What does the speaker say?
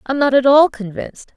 I'm not at all convinced.